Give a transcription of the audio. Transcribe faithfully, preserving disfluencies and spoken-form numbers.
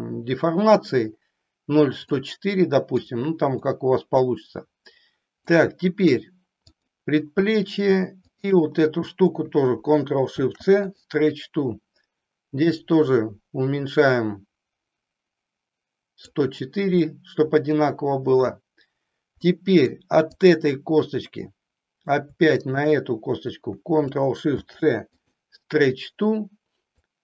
деформации ноль сто четыре, допустим, ну там как у вас получится. Так, теперь предплечье и вот эту штуку тоже контрол-шифт-C, Stretch to. Здесь тоже уменьшаем сто четыре, чтобы одинаково было. Теперь от этой косточки опять на эту косточку контрол-шифт-C, Stretch to.